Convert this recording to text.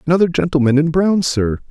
Another gentleman in brown, sir.